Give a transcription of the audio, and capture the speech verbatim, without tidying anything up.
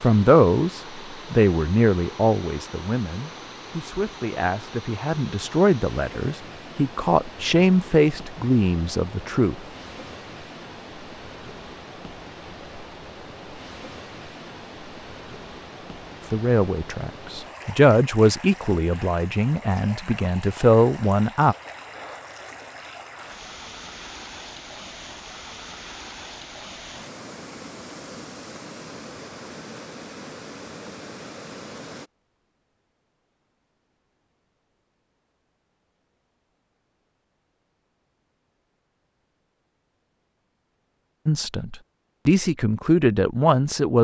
From those, they were nearly always the women, who swiftly asked if he hadn't destroyed the letters, he caught shamefaced gleams of the truth. The railway tracks. The judge was equally obliging and began to fill one up. Instant. D C concluded at once it was